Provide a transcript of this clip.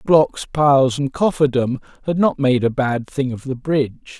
Blocks, piles and cofferdom had not made a bad thing of the bridge.